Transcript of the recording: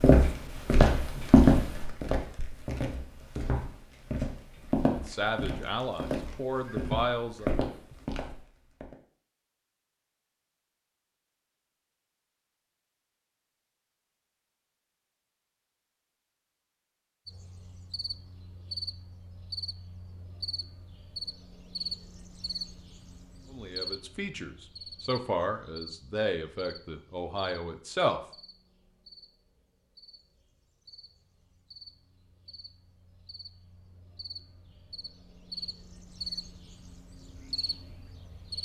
Savage allies poured the vials of only of its features, so far as they affected Ohio itself.